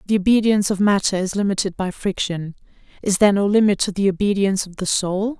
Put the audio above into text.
The obedience of matter is limited by friction. Is there no limit to the obedience of the soul?